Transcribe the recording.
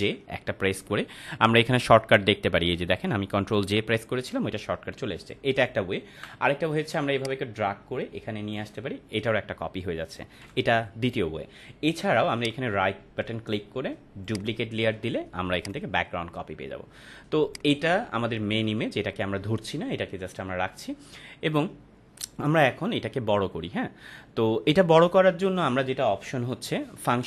যে একটা প্রেস করে আমরা এখানে শর্টকাট দেখতে পারি। এই যে দেখেন আমি কন্ট্রোল জে প্রেস করেছিলাম, ওইটা শর্টকাট চলে এসেছে। এটা একটা ওয়ে। আরেকটা ওয়ে হচ্ছে আমরা এইভাবে ড্রাগ করে এখানে নিয়ে আসতে পারি, এটারও একটা কপি হয়ে যাচ্ছে। এটা দ্বিতীয় ওয়ে। এছাড়াও আমরা এখানে রাইট বাটন ক্লিক করে ডুপ্লিকেট লেয়ার দিলে আমরা এখান থেকে ব্যাকগ্রাউন্ড কপি পেয়ে যাব। তো এটা আমাদের মেন ইমেজ, এটাকে আমরা ধরছি না, এটাকে জাস্ট আমরা রাখছি এবং আমরা এখন এটাকে বড় করি। হ্যাঁ, তো এটা বড় করার জন্য আমরা যেটা অপশন হচ্ছে ফাংশন